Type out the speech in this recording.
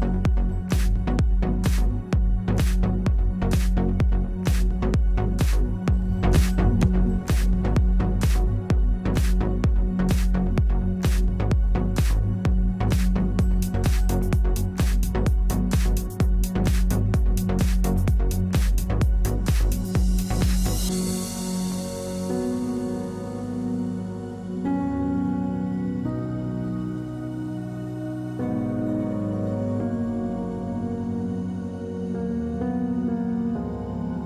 (no speech)